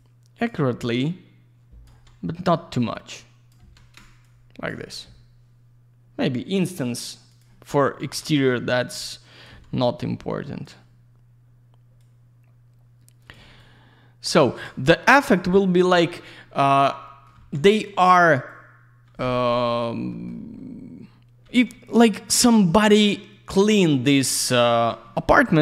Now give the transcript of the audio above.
accurately, but not too much. Like this. Maybe instance for exterior, that's not important. So the effect will be like they are if like somebody cleaned this apartment.